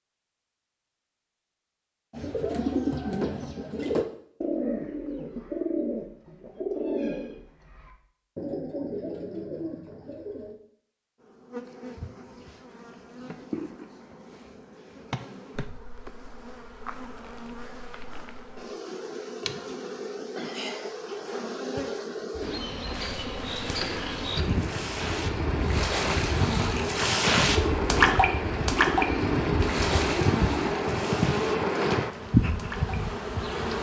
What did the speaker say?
(no speech)